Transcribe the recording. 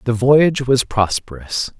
The voyage was prosperous.